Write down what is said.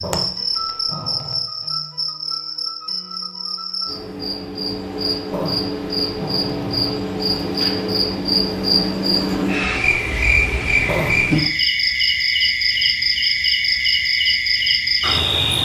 (no speech)